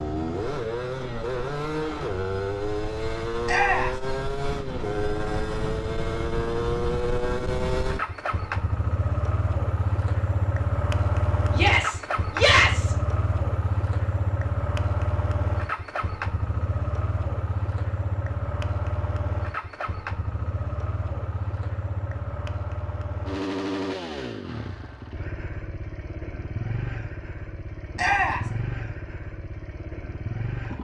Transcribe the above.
(no speech)